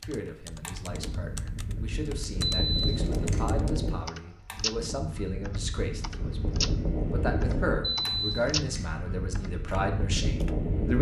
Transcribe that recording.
spirit of him and his life's partner. We should have seen that, mixed with the pride of his poverty, there was some feeling of disgrace that he was born, but that with her, regarding this matter, there was neither pride nor shame.